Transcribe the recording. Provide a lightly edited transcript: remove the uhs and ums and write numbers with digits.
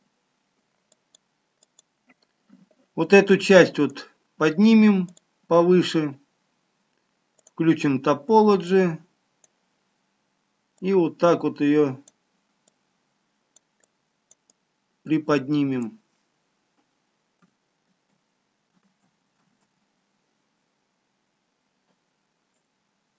Вот эту часть вот поднимем повыше. Включим Topology. И вот так вот ее приподнимем.